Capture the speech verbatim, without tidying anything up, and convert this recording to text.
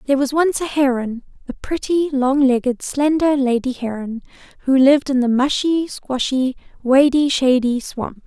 There was once a heron, a pretty, long-legged, slender lady heron, who lived in the mushy, squashy, wady, shady swamp.